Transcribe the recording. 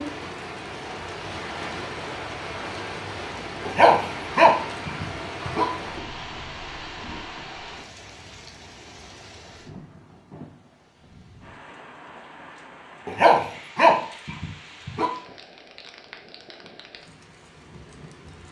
(no speech)